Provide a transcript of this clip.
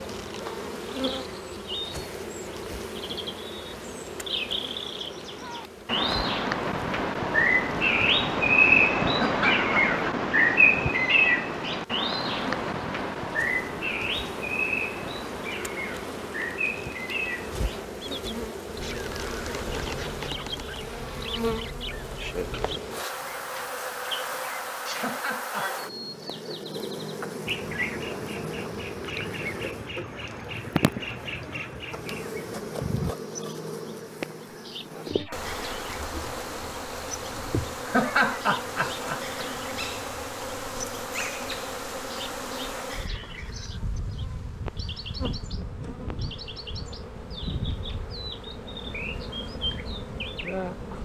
Yeah.